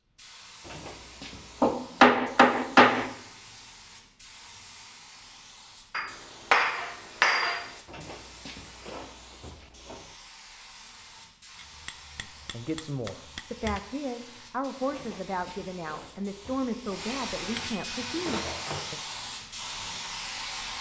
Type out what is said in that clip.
And get some more. The fact is, our horse is about given out, and the storm is so bad that we can't proceed.